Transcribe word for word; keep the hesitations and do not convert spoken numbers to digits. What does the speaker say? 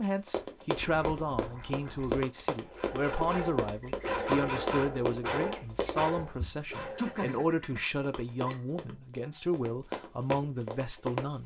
Hence he travelled on and came to a great city, where upon his arrival he understood there was a great and solemn procession in order to shut up a young woman against her will among the Vestal Nuns.